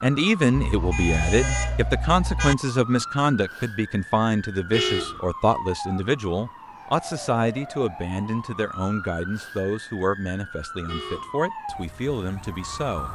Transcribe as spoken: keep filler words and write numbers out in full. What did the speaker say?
And even, it will be added, if the consequences of misconduct could be confined to the vicious or thoughtless individual, ought society to abandon to their own guidance those who are manifestly unfit for it? We feel them to be so.